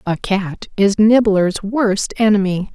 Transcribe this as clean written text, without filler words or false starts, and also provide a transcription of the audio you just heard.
A cat is Nibbler's worst enemy.